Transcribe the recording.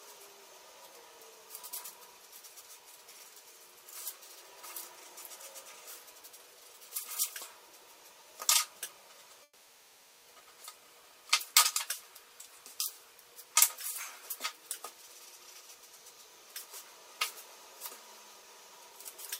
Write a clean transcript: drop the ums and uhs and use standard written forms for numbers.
(no speech)